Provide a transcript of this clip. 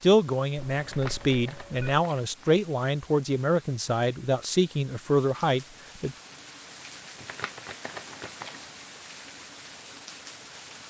still going at maximum speed and now on a straight line towards the American side without seeking a further height.